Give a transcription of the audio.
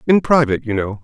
In private, you know.